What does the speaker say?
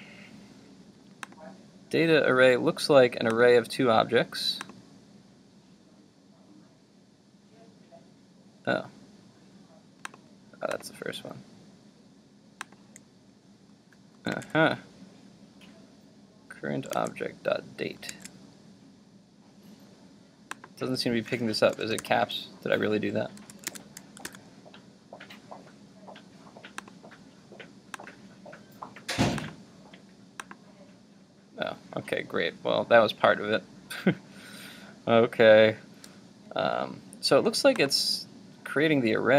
Data array looks like an array of two objects. Oh, that's the first one. Current object.date. Doesn't seem to be picking this up. Is it caps? Did I really do that? Oh, okay, great. Well, that was part of it. Okay. So it looks like it's creating the array.